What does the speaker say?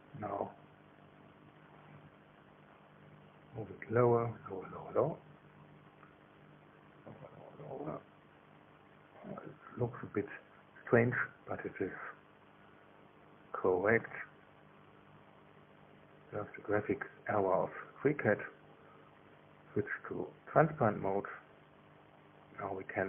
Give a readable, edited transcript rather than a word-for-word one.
Now move it lower, lower, lower, lower. It looks a bit strange, but it is correct. There's the graphics error of FreeCAD. Switch to transparent mode. Now we can